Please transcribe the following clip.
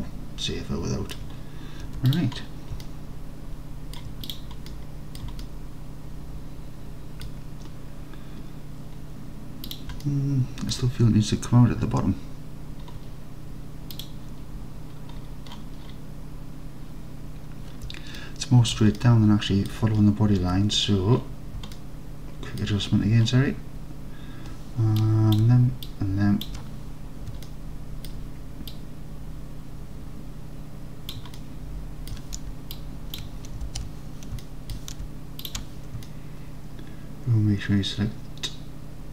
safer without. Right. I still feel it needs to come out at the bottom. It's more straight down than actually following the body line, so quick adjustment again, sorry. And then we'll make sure you select